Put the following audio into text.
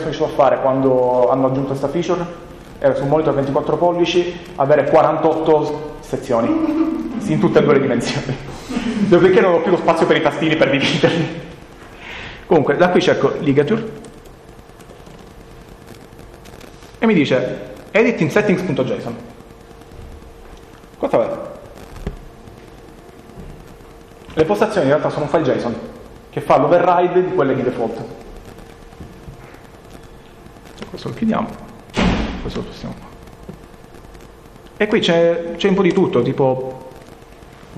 faceva fare quando hanno aggiunto questa feature? Era su un monitor 24 pollici avere 48 sezioni, in tutte e due le dimensioni. Dopodiché non ho più lo spazio per i tastini per dividerli. Comunque, da qui cerco ligature e mi dice edit in settings.json. Cosa va? Le postazioni in realtà sono un file JSON che fa l'override di quelle di default. Questo lo chiudiamo, questo lo passiamo qua. E qui c'è un po' di tutto, tipo